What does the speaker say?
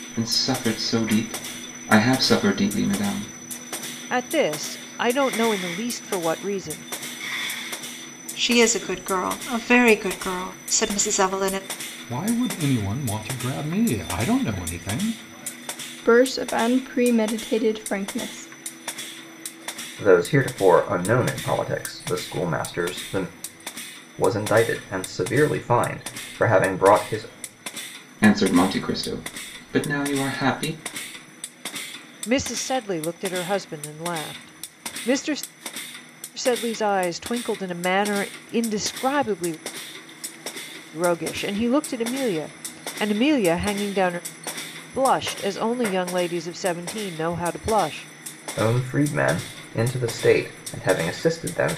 and suffered so deep. I have suffered deeply, madame. At this, I don't know in the least for what reason. She is a good girl, a very good girl, said Mrs. Evelyn. Why would anyone want to grab me? I don't know anything. Burst of unpremeditated frankness. Those heretofore unknown in politics, the schoolmasters, was indicted and severely fined for having brought his... answered Monte Cristo. But now you are happy? Mrs. Sedley looked at her husband and laughed. Mr. Sedley's eyes twinkled in a manner indescribably roguish, and he looked at Amelia, and Amelia, hanging down her, blushed as only young ladies of 17 know how to blush. Own freedmen into the state, and having assisted them